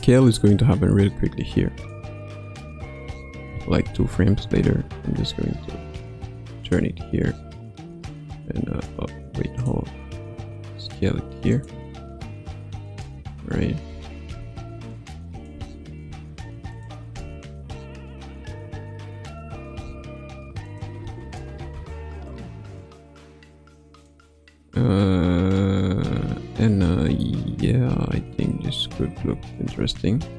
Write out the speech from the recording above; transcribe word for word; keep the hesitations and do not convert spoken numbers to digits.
scale is going to happen really quickly here. Like two frames later, I'm just going to turn it here. And uh, oh, wait, hold on. Scale it here. Right. Uh, and uh, yeah, I think this could look interesting.